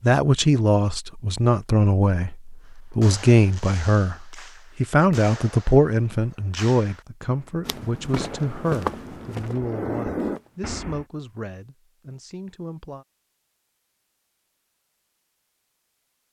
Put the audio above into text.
That which he lost was not thrown away, but was gained by her. He found out that the poor infant enjoyed the comfort which was to her the renewal of life. This smoke was red and seemed to imply